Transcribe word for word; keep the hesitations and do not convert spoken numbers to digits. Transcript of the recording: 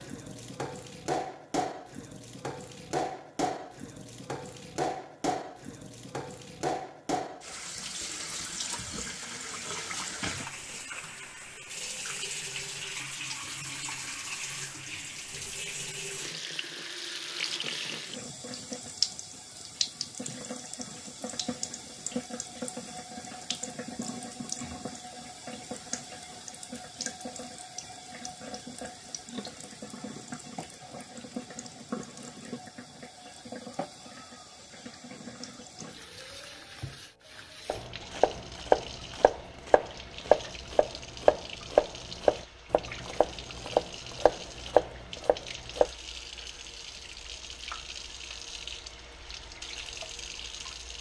(no speech)